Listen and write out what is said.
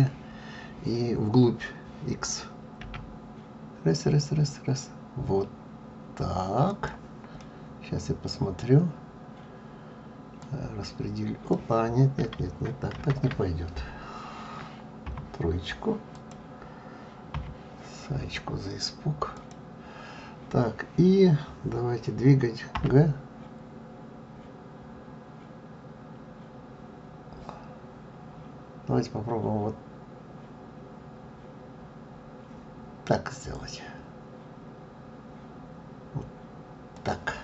и вглубь X. Раз. Вот так. Сейчас я посмотрю. Распределю. Опа, нет, так не пойдет. Троечку. Саечку за испуг. Так, и давайте двигать G. Давайте попробуем вот так сделать. Вот так.